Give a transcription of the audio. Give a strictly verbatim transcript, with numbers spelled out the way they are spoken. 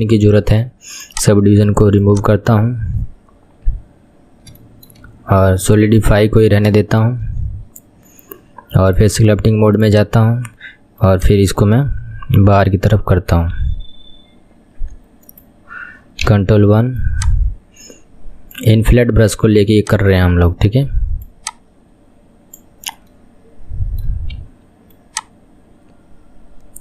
की ज़रूरत है। सब डिवीज़न को रिमूव करता हूँ और सॉलिडिफाई को ही रहने देता हूँ और फिर स्कल्पटिंग मोड में जाता हूँ और फिर इसको मैं बाहर की तरफ करता हूँ। कंट्रोल वन, इनफ्लेट ब्रश को लेके ये कर रहे हैं हम लोग, ठीक है।